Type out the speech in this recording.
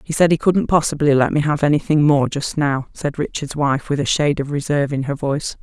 He said he couldn't possibly let me have anything more just now, said Richard's wife with a shade of reserve in her voice.